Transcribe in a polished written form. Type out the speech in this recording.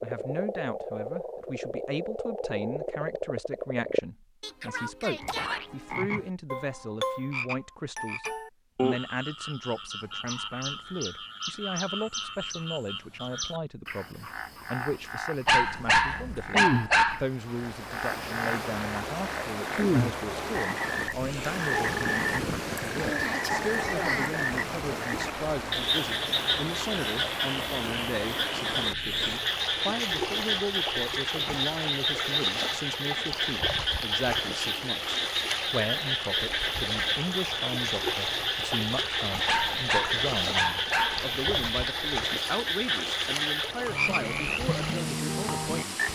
I have no doubt, however, that we shall be able to obtain the characteristic reaction. As he spoke, he threw into the vessel a few white crystals, and then added some drops of a transparent fluid. You see, I have a lot of special knowledge which I apply to the problem, and which facilitates matters wonderfully. Those rules of deduction laid down in that article which allows for scorn are invaluable to practical work. Skills that have been recovered from the scribe of visit when the senator, on the following day, September 15th, filed the favourable report which had been lying with his committee since May 15th, exactly 6 months, where, in the topic, that an English army doctor had seen much harm in Dr. Brown of the women by the police was outrageous, and the entire trial before a judge of your own appointment